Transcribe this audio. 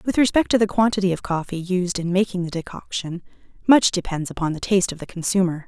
With respect to the quantity of coffee used in making the decoction, much depends upon the taste of the consumer.